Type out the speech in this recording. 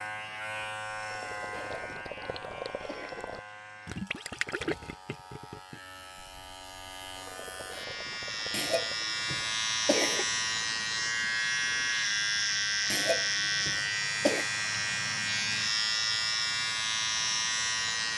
(no speech)